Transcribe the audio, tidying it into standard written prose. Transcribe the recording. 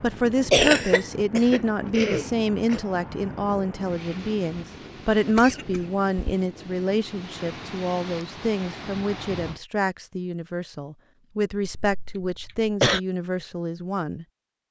But for this purpose it need not be the same intellect in all intelligent beings, but it must be one in its relationship to all those things from which it abstracts the universal, with respect to which things the universal is one.